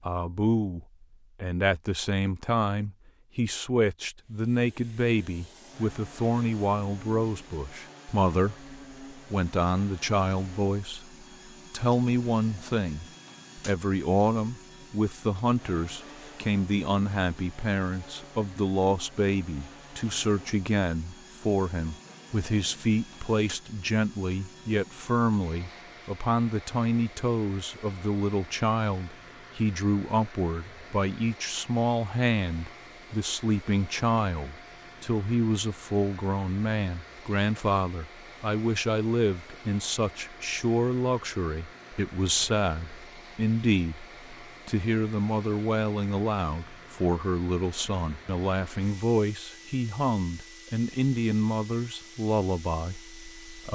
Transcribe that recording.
Abu, and at the same time, he switched the naked baby with a thorny wild rose bush. "Mother," went on the child voice, "tell me one thing. Every autumn, with the hunters, came the unhappy parents of the lost baby to search again for him. With his feet placed gently yet firmly upon the tiny toes of the little child, he drew upward by each small hand the sleeping child till he was a full-grown man. Grandfather, I wish I lived in such sure luxury." It was sad, indeed, to hear the mother wailing aloud for her little son. In a laughing voice he hummed an Indian mother's lullaby.